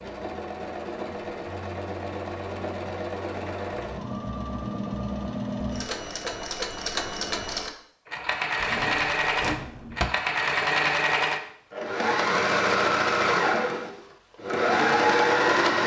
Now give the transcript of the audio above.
(no speech)